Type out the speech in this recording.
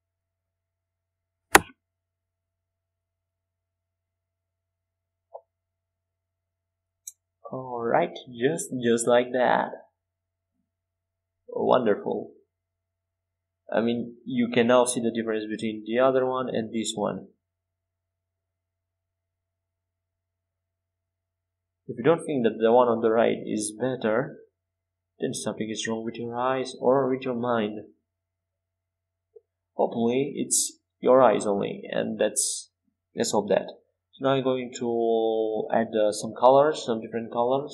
Alright, just like that. Wonderful. I mean, you can now see the difference between the other one and this one. If you don't think that the one on the right is better, then something is wrong with your eyes or with your mind. Hopefully it's your eyes only, and let's hope that. So now I'm going to add some colors, some different colors.